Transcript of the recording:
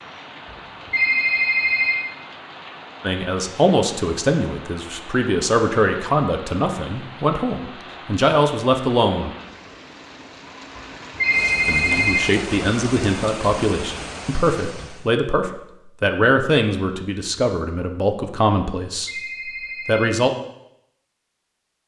As almost to extenuate his previous arbitrary conduct to nothing, went home, and Giles was left alone. And he who shaped the ends of the Hintot population, imperfect, lay the perfect. That rare things were to be discovered amid a bulk of commonplace. That result